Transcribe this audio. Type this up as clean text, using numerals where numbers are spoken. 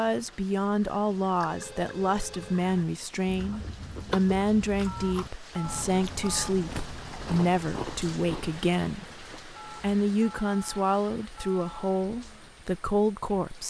Beyond all laws that lust of man restrain, a man drank deep and sank to sleep, never to wake again. And the Yukon swallowed through a hole the cold corpse